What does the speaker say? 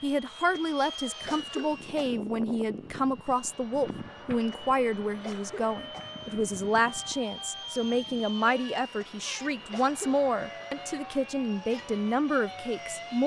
He had hardly left his comfortable cave when he had come across the wolf, who inquired where he was going. It was his last chance, so making a mighty effort, he shrieked once more, went to the kitchen and baked a number of cakes.